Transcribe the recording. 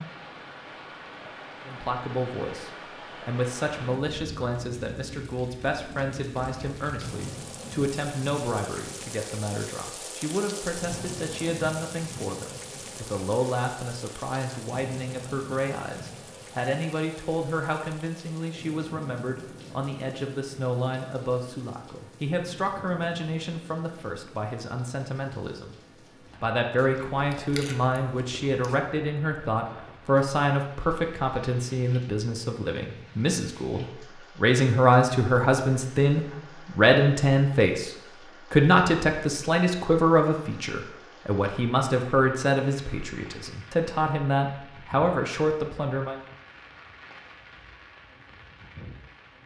Implacable voice, and with such malicious glances that Mr. Gould's best friends advised him earnestly to attempt no bribery to get the matter dropped. She would have protested that she had done nothing for them, with a low laugh and a surprised widening of her gray eyes, had anybody told her how convincingly she was remembered on the edge of the snow line above Sulaco. He had struck her imagination from the first by his unsentimentalism, by that very quietude of mind which she had erected in her thought for a sign of perfect competency in the business of living. Mrs. Gould, raising her eyes to her husband's thin, red and tan face, could not detect the slightest quiver of a feature at what he must have heard said of his patriotism. It had taught him that, however short the plunder might